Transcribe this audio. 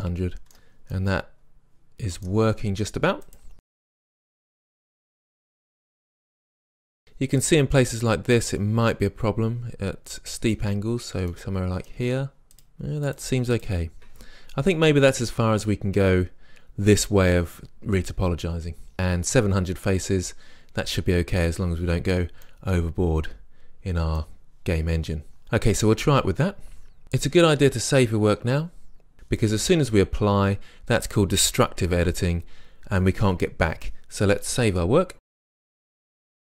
100, and that is working just about. You can see in places like this it might be a problem at steep angles, so somewhere like here, that seems okay. I think maybe that's as far as we can go this way of retopologizing. And 700 faces, that should be okay as long as we don't go overboard in our game engine. Okay, so we'll try it with that. It's a good idea to save your work now, because as soon as we apply, that's called destructive editing and we can't get back. So let's save our work.